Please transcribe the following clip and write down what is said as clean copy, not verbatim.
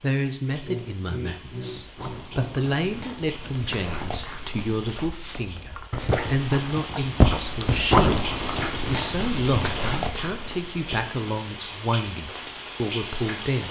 There is method in my madness, but the lane that led from James to your little finger, and the not impossible sheep, is so long that I can't take you back along its windings, or we're pulled down.